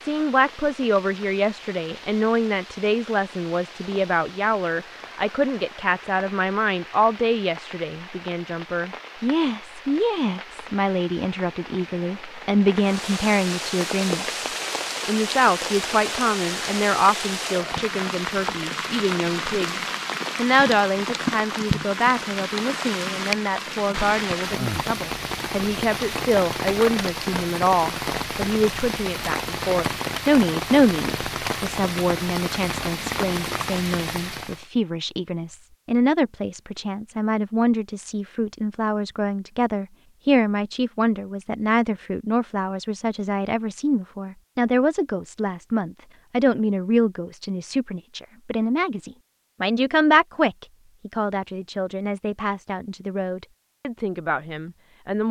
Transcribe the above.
Seeing Black Pussy over here yesterday, and knowing that today's lesson was to be about Yowler, I couldn't get cats out of my mind all day yesterday, began Jumper. Yes, yes, my lady interrupted eagerly, and began comparing the two agreements. In the South he is quite common, and there often steals chickens and turkeys, even young pigs. And now, darlings, it's time for you to go back, or they'll be missing you, and then that poor gardener will get into trouble. Had he kept it still, I wouldn't have seen him at all, but he was twitching it back and forth. No need, no need, the sub-warden and the chancellor exclaimed at the same moment, with feverish eagerness. In another place, perchance, I might have wondered to see fruit and flowers growing together. Here my chief wonder was that neither fruit nor flowers were such as I had ever seen before. Now there was a ghost last month. I don't mean a real ghost in his supernature, but in a magazine. Mind you come back quick, he called after the children as they passed out into the road. I did think about him, and the